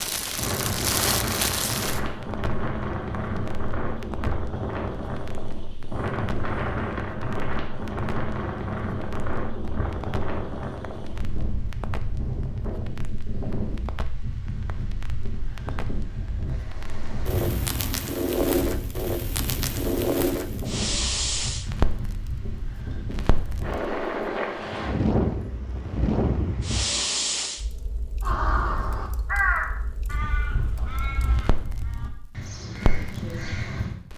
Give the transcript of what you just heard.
(no speech)